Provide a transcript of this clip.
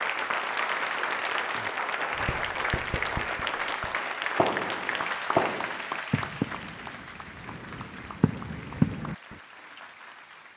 (no speech)